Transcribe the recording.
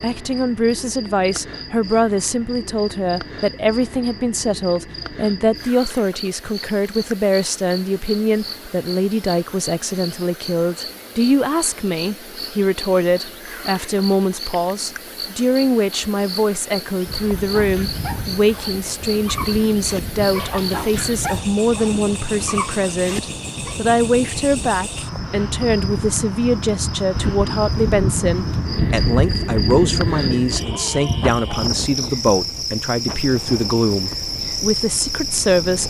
Acting on Bruce's advice, her brother simply told her that everything had been settled and that the authorities concurred with the barrister in the opinion that Lady Dyke was accidentally killed. "Do you ask me?" he retorted, after a moment's pause, during which my voice echoed through the room, waking strange gleams of doubt on the faces of more than one person present. But I waved her back and turned with a severe gesture toward Hartley Benson. At length I rose from my knees and sank down upon the seat of the boat and tried to peer through the gloom. With the Secret Service